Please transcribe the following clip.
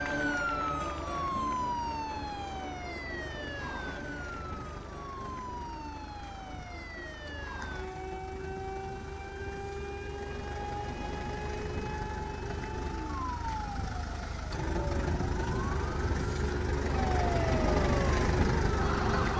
(no speech)